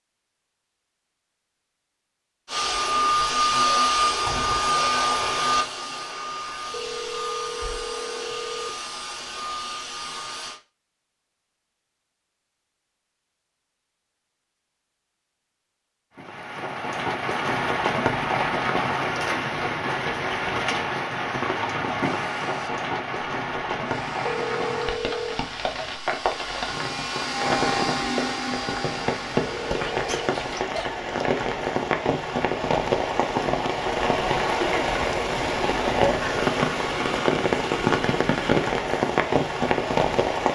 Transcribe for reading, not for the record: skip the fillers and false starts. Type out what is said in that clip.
(no speech)